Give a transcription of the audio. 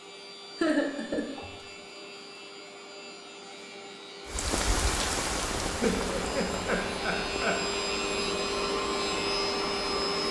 (no speech)